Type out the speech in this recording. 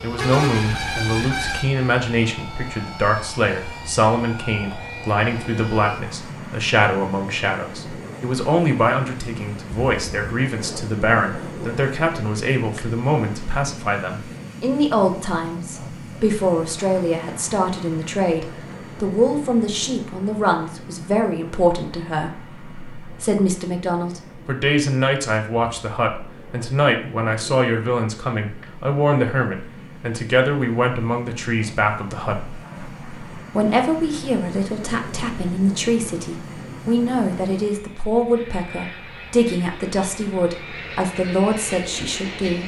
There was no moon, and Lelouch's keen imagination pictured the Dark Slayer, Solomon Kane, gliding through the blackness, a shadow among shadows. It was only by undertaking to voice their grievance to the Baron that their captain was able for the moment to pacify them. In the old times, before Australia had started in the trade, the wool from the sheep on the runs was very important to her, said Mr. MacDonald. For days and nights I have watched the hut, and tonight, when I saw your villains coming, I warned the hermit, and together we went among the trees back of the hut. Whenever we hear a little tap-tapping in the tree city, we know that it is the poor woodpecker digging at the dusty wood, as the Lord said she should do.